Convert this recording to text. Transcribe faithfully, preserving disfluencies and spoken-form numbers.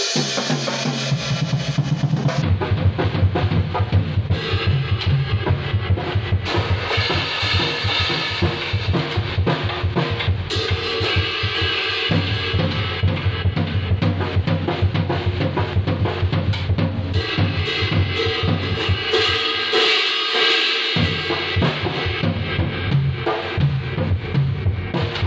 (no speech)